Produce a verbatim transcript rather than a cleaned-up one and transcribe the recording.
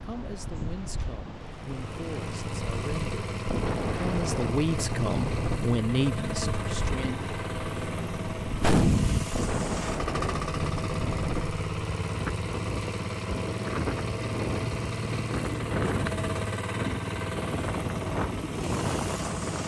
Come as the winds come, when forests are rendered. Come as the weeds come, when navies are stranded.